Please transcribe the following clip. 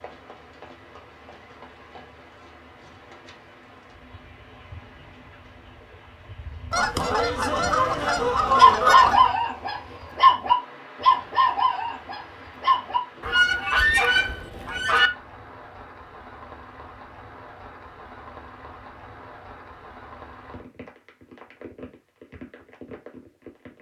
(no speech)